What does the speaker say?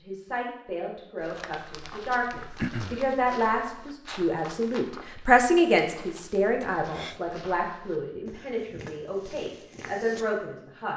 his site failed to grow accustomed to darkness, because that last was too absolute, pressing against his staring eyeballs like a black fluid impenetrably opaque, as unbroken as the hush.